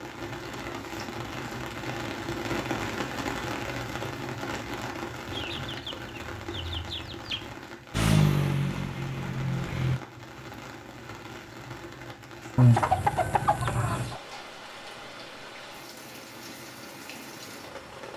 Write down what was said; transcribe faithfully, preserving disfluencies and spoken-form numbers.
Hmm.